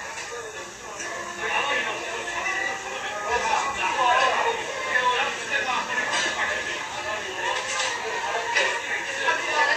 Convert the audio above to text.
(no speech)